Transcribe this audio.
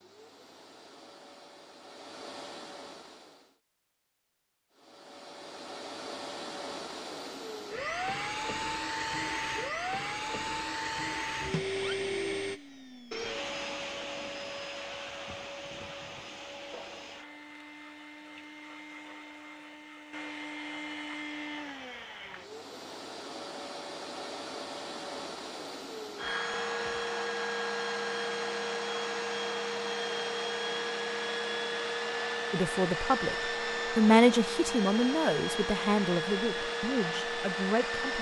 Before the public, the manager hit him on the nose with the handle of the whip. Ridge, a great company